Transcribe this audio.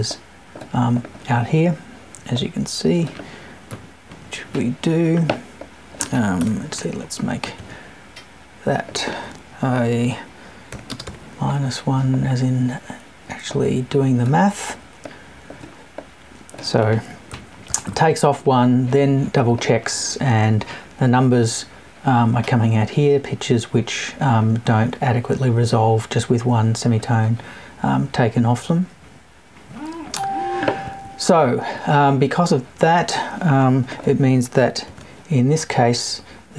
out here, as you can see, which we do. Let's see, let's make that a -1, as in actually doing the math. So it takes off 1, then double checks, and the numbers are coming out here, pitches which don't adequately resolve just with 1 semitone taken off them. So because of that, it means that in this case